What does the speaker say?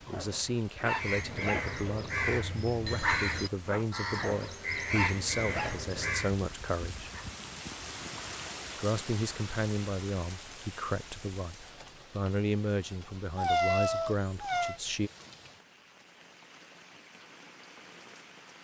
It was a scene calculated to make the blood course more rapidly through the veins of the boy, who himself possessed so much courage. Grasping his companion by the arm, he crept to the right, finally emerging from behind a rise of ground which had shielded